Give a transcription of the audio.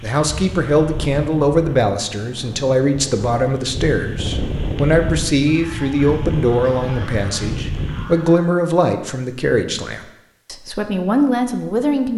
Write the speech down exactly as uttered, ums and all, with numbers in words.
The housekeeper held the candle over the balusters until I reached the bottom of the stairs, when I perceived through the open door along the passage a glimmer of light from the carriage lamp. Swept me one glance of withering